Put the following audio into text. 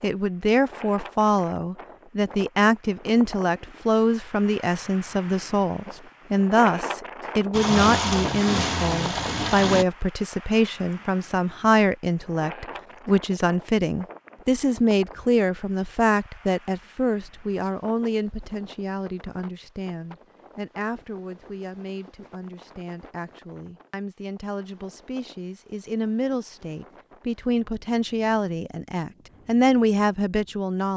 It would therefore follow that the active intellect flows from the essence of the souls, and thus it would not be in the soul by way of participation from some higher intellect, which is unfitting. This is made clear from the fact that at first we are only in potentiality to understand, and afterwards we are made to understand actually. Sometimes the intelligible species is in a middle state between potentiality and act, and then we have habitual knowledge.